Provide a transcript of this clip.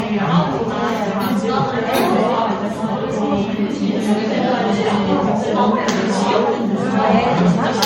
(no speech)